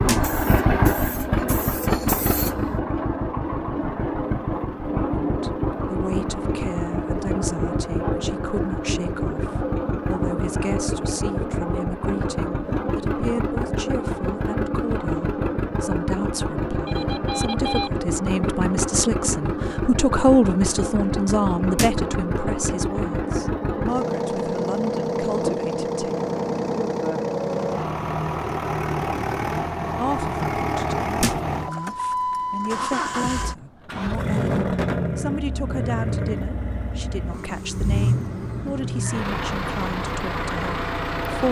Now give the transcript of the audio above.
The weight of care and anxiety which he could not shake off, although his guest received from him a greeting that appeared both cheerful and cordial. Some doubts were implied, some difficulties named by Mr. Slickson, who took hold of Mr. Thornton's arm the better to impress his words. Margaret, with her London cultivated temper, half of them enough, and the effect lighter and more elegant. Somebody took her down to dinner. She did not catch the name, nor did he seem much inclined to talk to her.